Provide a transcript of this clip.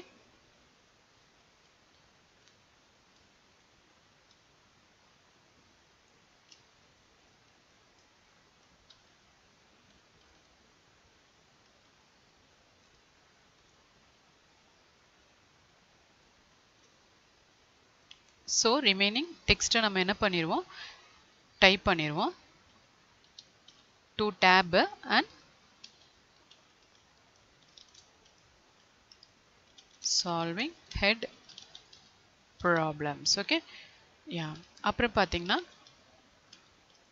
So remaining text நம்ம என்ன பண்ணிடுவோம், டைப் பண்ணிடுவோம். to tab and solving head problems. Okay, yeah. அப்புறம் பார்த்தீங்கன்னா